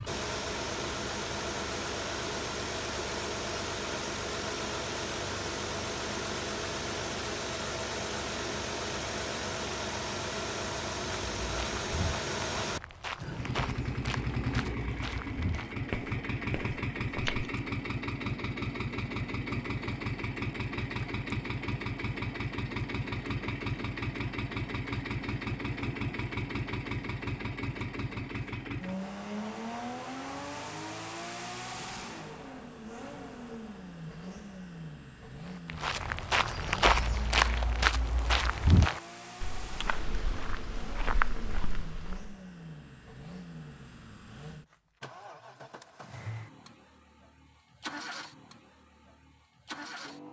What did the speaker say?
(no speech)